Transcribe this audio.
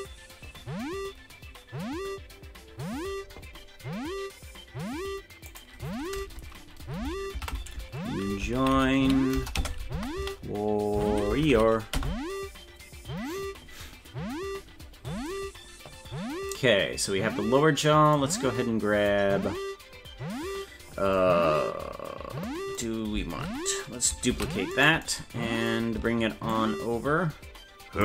Join warrior. Okay, so we have the lower jaw. Let's go ahead and grab. Do we want? Let's duplicate that and bring it on over.